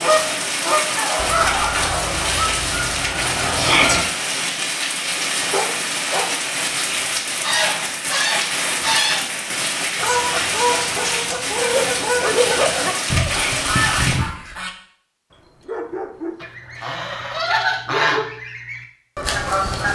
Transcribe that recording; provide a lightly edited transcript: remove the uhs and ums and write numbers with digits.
(no speech)